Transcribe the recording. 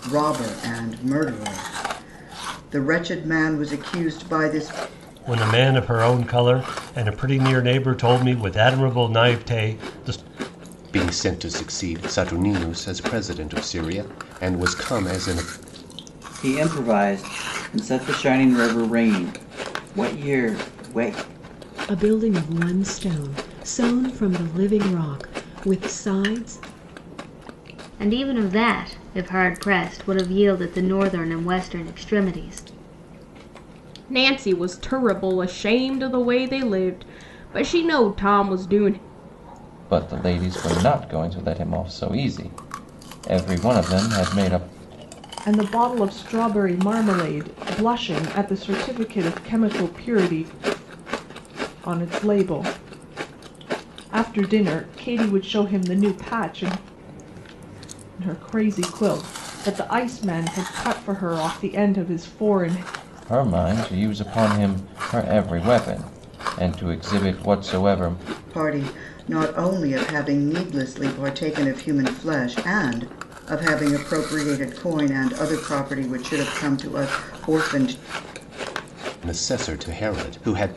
robber and murderer. The wretched man was accused by this... When a man of her own color and a pretty near neighbor told me with admirable naivete being sent to succeed Saturninus as president of Syria, and was come as an... He improvised and set the shining river rain. What year? Wait. A building of one stone, sewn from the living rock, with sides... And even of that, if hard-pressed, would have yielded the northern and western extremities. Nancy was terrible ashamed of the way they lived, but she knowed Tom was doing it. But the ladies were not going to let him off so easy. Every one of them had made up... And the bottle of strawberry marmalade, blushing at the certificate of chemical purity on its label. After dinner, Katie would show him the new patch in her crazy quilt that the Iceman had cut for her off the end of his foreign... Her mind to use upon him her every weapon, and to exhibit whatsoever... Party not only of having needlessly partaken of human flesh, and of having appropriated coin and other property which should have come to us orphaned... An assessor to Herod, who had...